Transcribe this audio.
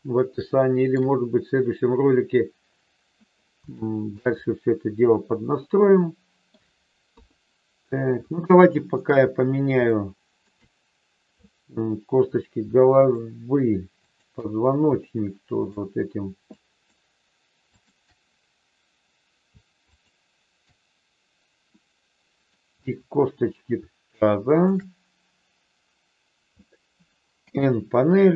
в описании, или может быть в следующем ролике. Дальше все это дело поднастроим. Так, ну давайте пока я поменяю косточки головы, позвоночник тоже вот этим. И косточки таза. N-панель.